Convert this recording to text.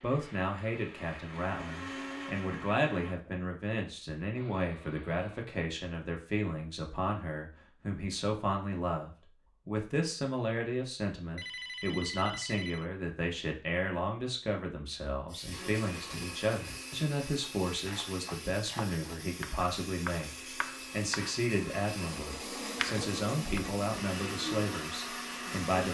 Both now hated Captain Rattler, and would gladly have been revenged in any way for the gratification of their feelings upon her whom he so fondly loved. With this similarity of sentiment, it was not singular that they should ere long discover themselves in feelings to each other. Each of his forces was the best maneuver he could possibly make, and succeeded admirably, since his own people outnumbered the slavers, and by